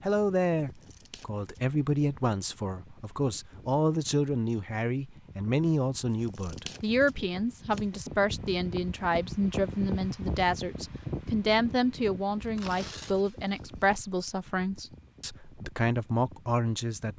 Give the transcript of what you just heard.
"Hello there!" called everybody at once, for, of course, all the children knew Harry, and many also knew Bud. The Europeans, having dispersed the Indian tribes and driven them into the deserts, condemned them to a wandering life full of inexpressible sufferings. The kind of mock oranges that